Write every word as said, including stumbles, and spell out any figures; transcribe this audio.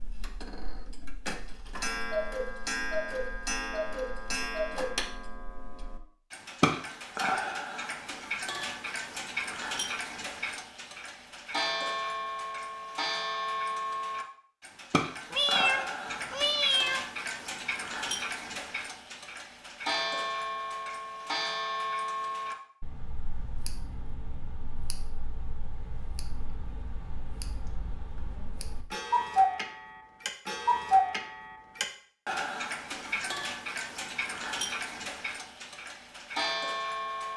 (no speech)